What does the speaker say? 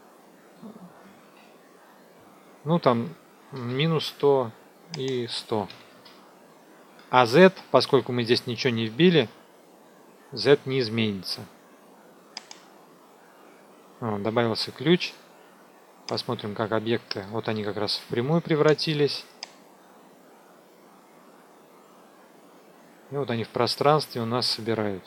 Ну там минус 100 и 100. А z, поскольку мы здесь ничего не вбили, z не изменится. Добавился ключ. Посмотрим, как объекты, вот они как раз в прямую превратились. И вот они в пространстве у нас собираются.